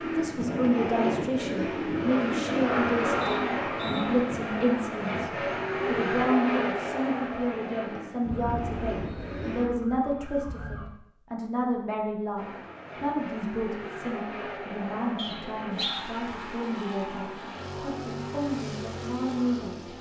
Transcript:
This was only a demonstration, making sheer audacity and blitzing insolence. For the brown head soon appeared again some yards away, and there was another twist of it, and another merry laugh. None of these birds would sing, and the man at times tried to comb the water, hoping only that one moment